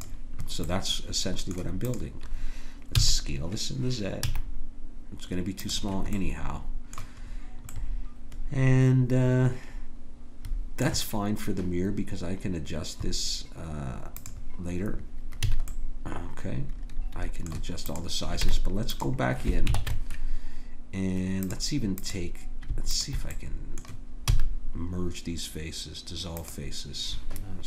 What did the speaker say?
So that's essentially what I'm building. Let's scale this in the Z. It's going to be too small anyhow. And that's fine for the mirror because I can adjust this later. Okay, I can adjust all the sizes, but let's go back in and let's see if I can merge these faces, dissolve faces.